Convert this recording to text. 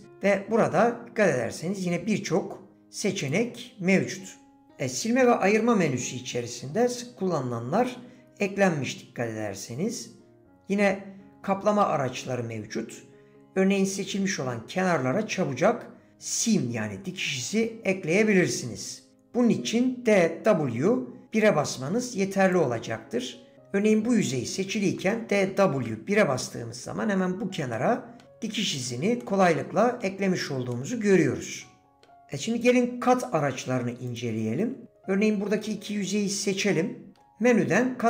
Ve burada dikkat ederseniz yine birçok seçenek mevcut. Silme ve ayırma menüsü içerisinde sık kullanılanlar eklenmiş dikkat ederseniz. Yine kaplama araçları mevcut. Örneğin seçilmiş olan kenarlara çabucak seam yani dikiş izi ekleyebilirsiniz. Bunun için DW1'e basmanız yeterli olacaktır. Örneğin bu yüzey seçiliyken DW1'e bastığımız zaman hemen bu kenara dikiş izini kolaylıkla eklemiş olduğumuzu görüyoruz. Şimdi gelin kat araçlarını inceleyelim. Örneğin buradaki iki yüzeyi seçelim. Menüden kat